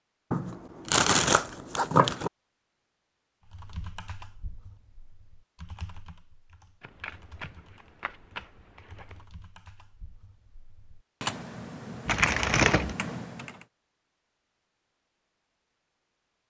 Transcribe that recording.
(no speech)